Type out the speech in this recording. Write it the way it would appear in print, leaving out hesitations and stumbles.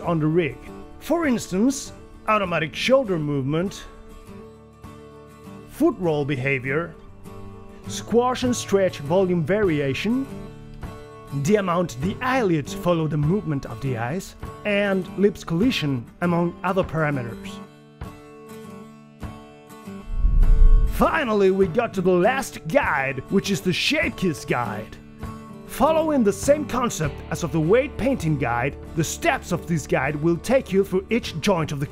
on the rig. For instance, automatic shoulder movement, foot roll behavior, squash and stretch volume variation, the amount the eyelids follow the movement of the eyes, and lips collision, among other parameters. Finally, we got to the last guide, which is the ShapeKiss guide. Following the same concept as of the weight painting guide, the steps of this guide will take you through each joint of the